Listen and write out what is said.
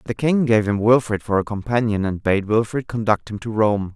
The king gave him Wilfrid for a companion and bade Wilfrid conduct him to Rome.